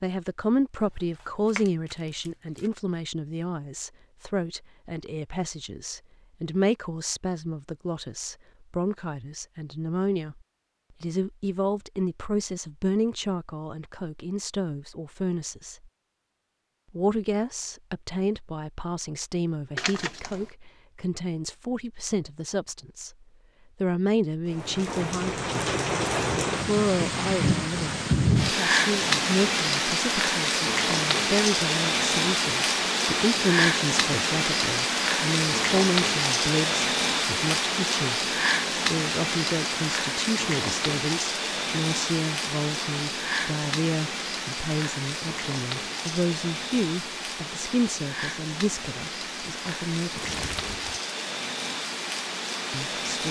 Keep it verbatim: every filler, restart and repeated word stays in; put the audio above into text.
They have the common property of causing irritation and inflammation of the eyes, throat and air passages, and may cause spasm of the glottis, bronchitis and pneumonia. It is evolved in the process of burning charcoal and coke in stoves or furnaces. Water gas, obtained by passing steam over heated coke, contains forty percent of the substance, the remainder being chiefly hydrogen. Fluoroiodine, calcium and mercury precipitated from very dilute solutions. The inflammation spreads rapidly, and there is formation of blebs with much itching. There is often great constitutional disturbance, nausea, vomiting, diarrhea, and pains in the abdomen. The rosy hue of the skin surface and viscera is often noticeable.